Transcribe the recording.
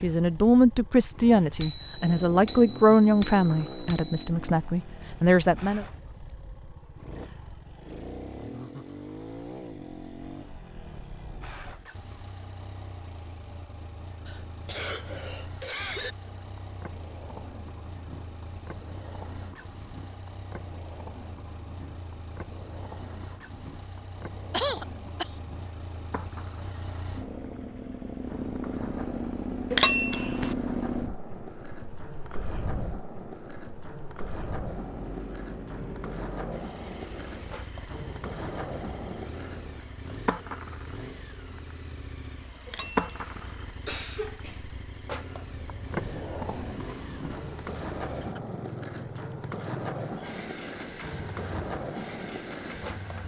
She is an adornment to Christianity, and has a likely grown young family, added Mr. McSnagley. And there's that man...